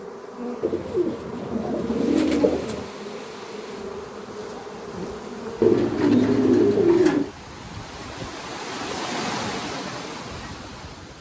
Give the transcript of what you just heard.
(no speech)